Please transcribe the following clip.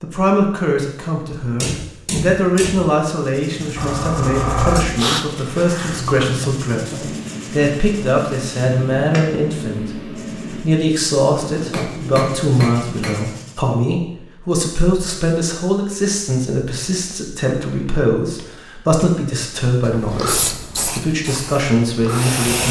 The primal curse had come to her. In that original isolation which must have made the punishment of the first transgression so dreadful. They had picked up, they said, a man and an infant, nearly exhausted, about 2 miles below. Tommy, who was supposed to spend his whole existence in a persistent attempt to repose, must not be disturbed by noise, with which discussions were usually